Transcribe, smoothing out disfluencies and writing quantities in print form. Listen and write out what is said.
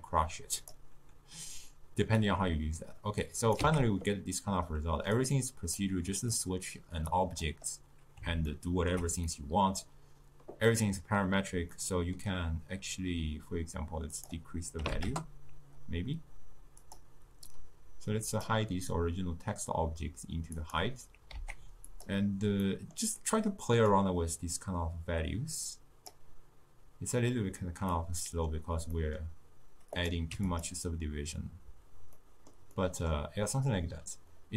crush it, depending on how you use that. Okay, so finally we get this kind of result. Everything is procedural, just switch an object and do whatever things you want. Everything is parametric, so you can actually, for example, let's decrease the value, maybe. So let's hide this original text object into the height, and just try to play around with these kind of values. It's a little bit kind of slow because we're adding too much subdivision, but yeah, something like that.